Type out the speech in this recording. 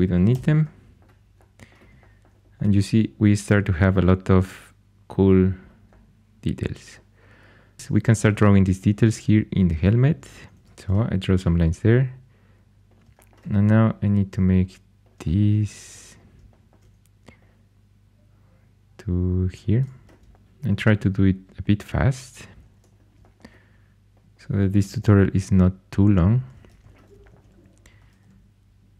We don't need them. And you see, we start to have a lot of cool details. So we can start drawing these details here in the helmet. So I draw some lines there. And now I need to make this to here and try to do it a bit fast so that this tutorial is not too long.